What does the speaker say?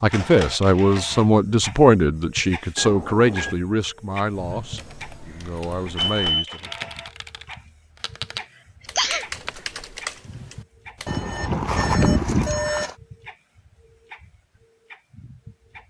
I confess I was somewhat disappointed that she could so courageously risk my loss, even though I was amazed.